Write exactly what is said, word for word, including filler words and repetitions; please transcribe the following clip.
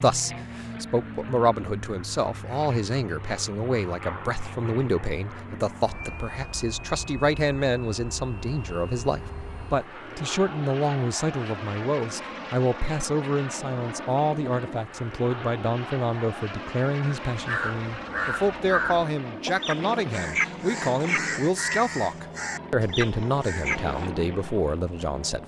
Thus spoke Robin Hood to himself, all his anger passing away like a breath from the window pane at the thought that perhaps his trusty right-hand man was in some danger of his life. But to shorten the long recital of my woes, I will pass over in silence all the artifacts employed by Don Fernando for declaring his passion for me. The folk there call him Jack o' Nottingham. We call him Will Scoutlock. There had been to Nottingham town the day before Little John set